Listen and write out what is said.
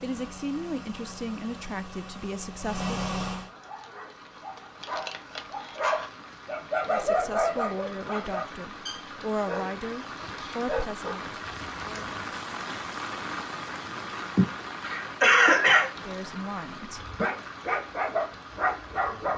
It is exceedingly interesting and attractive to be a successful lawyer or doctor, or a writer, or a president, or a bears and lions.